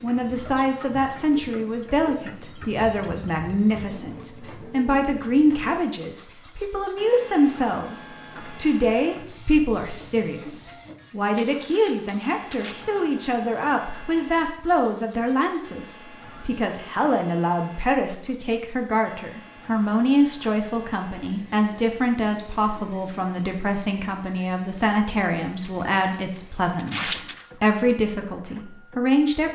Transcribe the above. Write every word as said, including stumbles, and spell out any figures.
One of the sides of that century was delicate, the other was magnificent, and by the green cabbages people amused themselves. Today, people are serious. Why did Achilles and Hector kill each other up with vast blows of their lances? Because Helen allowed Paris to take her garter. Harmonious, joyful company, as different as possible from the depressing company of the sanitariums, will add its pleasantness. Every difficulty arranged every